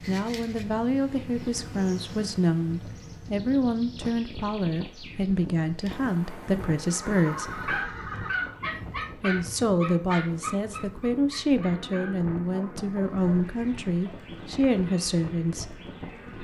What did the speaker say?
Now when the value of the Herpes crowns was known, everyone turned pallor and began to hunt the precious birds. And so the Bible says the Queen of Sheba turned and went to her own country, she and her servants.